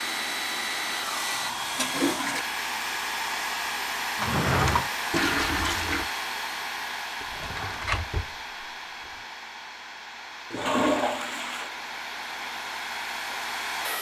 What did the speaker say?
(no speech)